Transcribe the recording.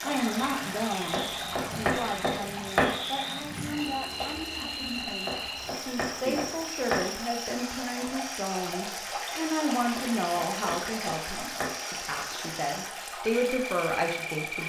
I am not done. You are telling me, but I know that unhappy whose faithful servant has been turned to stone, and I want to know how to help him. The cat, she said. They would prefer I should go to